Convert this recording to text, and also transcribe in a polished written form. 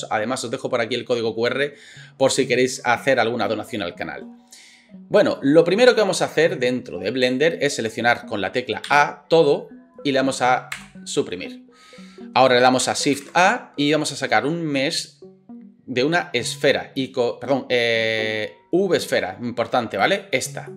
Además, os dejo por aquí el código QR por si queréis hacer alguna donación al canal. Bueno, lo primero que vamos a hacer dentro de Blender es seleccionar con la tecla A todo y le vamos a suprimir. Ahora le damos a Shift A y vamos a sacar un mesh de una esfera, V esfera, importante, ¿vale? Esta.